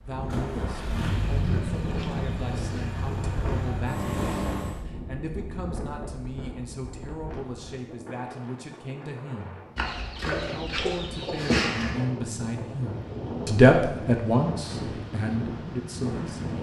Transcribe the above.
Thou knowest, O from the cry of thy sin, how terrible that is. And if it comes not to me in so terrible a shape as that in which it came to him, then how poor to bear and beside him. To depth at once and its simplicity.